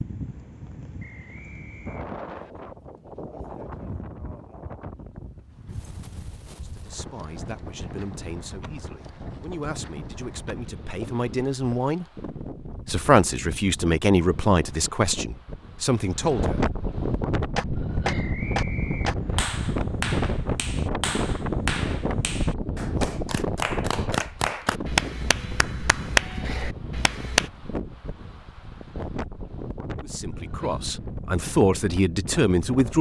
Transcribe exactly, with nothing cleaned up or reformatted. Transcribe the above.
Despise that which had been obtained so easily. When you asked me, did you expect me to pay for my dinners and wine? Sir Francis refused to make any reply to this question. Something told her. He was simply cross, and thought that he had determined to withdraw.